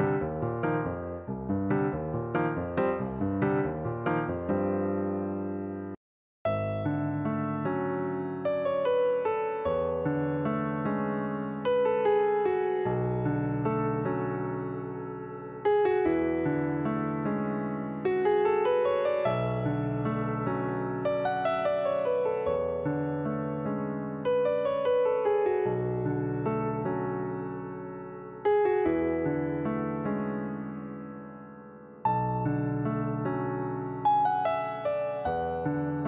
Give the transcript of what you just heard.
(no speech)